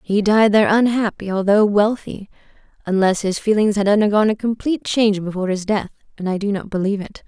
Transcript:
He died there unhappy, although wealthy, unless his feelings had undergone a complete change before his death, and I do not believe it.